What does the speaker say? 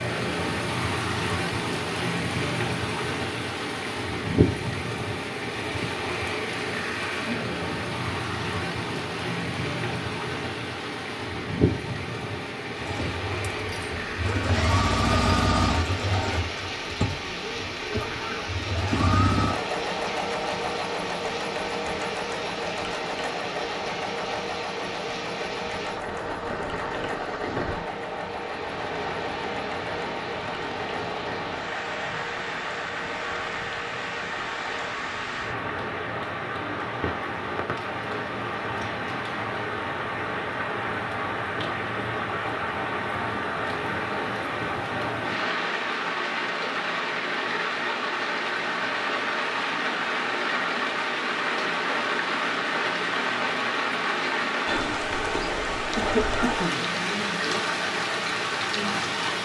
(no speech)